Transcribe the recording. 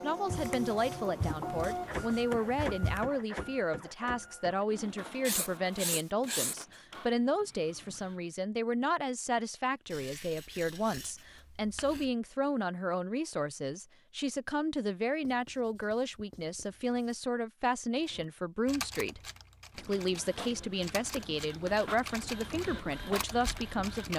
Novels had been delightful at Downport when they were read in hourly fear of the tasks that always interfered to prevent any indulgence, but in those days, for some reason, they were not as satisfactory as they appeared once, and so being thrown on her own resources, she succumbed to the very natural girlish weakness of feeling a sort of fascination for Broome Street. It leaves the case to be investigated without reference to the fingerprint, which thus becomes of no